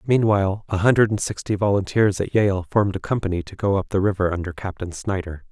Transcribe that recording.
Meanwhile, 160 volunteers at Yale formed a company to go up the river under Captain Snyder.